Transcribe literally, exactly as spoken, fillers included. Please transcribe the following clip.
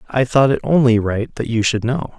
I thought it only right that you should know.